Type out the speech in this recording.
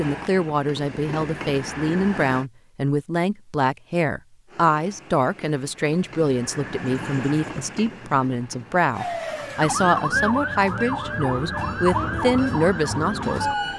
In the clear waters I beheld a face lean and brown, and with lank black hair. Eyes, dark and of a strange brilliance, looked at me from beneath a steep prominence of brow. I saw a somewhat high-bridged nose with thin, nervous nostrils,